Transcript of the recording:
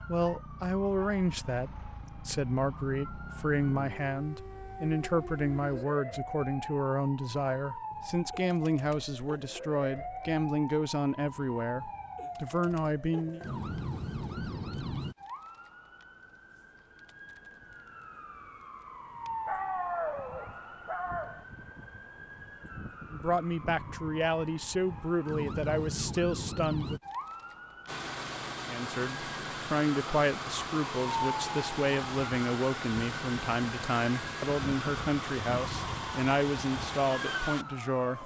Well, I will arrange that, said Marguerite, freeing my hand, and interpreting my words according to her own desire. Since gambling houses were destroyed, gambling goes on everywhere. De Verneuil being... brought me back to reality so brutally that I was still stunned with... answered, trying to quiet the scruples which this way of living awoke in me from time to time. Settled in her country house, and I was installed at Point du Jour.